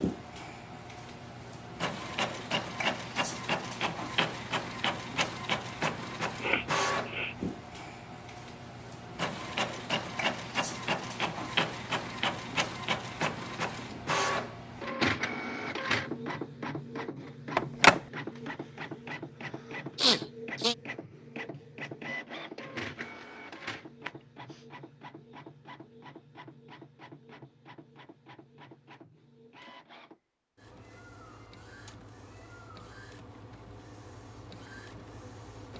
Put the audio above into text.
(no speech)